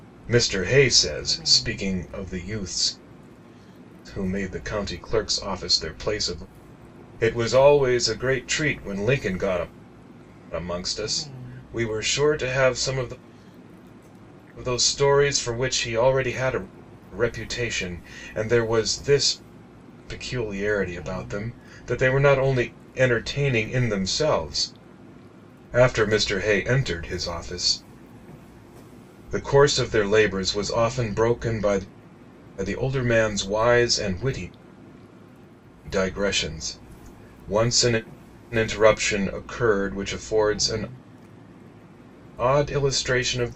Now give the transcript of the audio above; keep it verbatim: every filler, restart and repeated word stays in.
Mister Hay says, speaking of the youths who made the county clerk's office their place of, "It was always a great treat when Lincoln got amongst us. We were sure to have some of, the, of those stories for which he already had a reputation, and there was this peculiarity about them, that they were not only entertaining in themselves." After Mister Hay entered his office, the course of their labors was often broken by the older man's wise and witty digressions. Once an interruption occurred which affords an odd illustration of